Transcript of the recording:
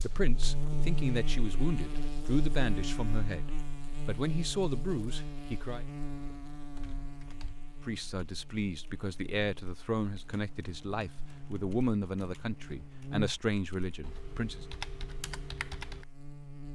The prince, thinking that she was wounded, drew the bandage from her head. But when he saw the bruise, he cried, "Priests are displeased because the heir to the throne has connected his life with a woman of another country and a strange religion. Princess."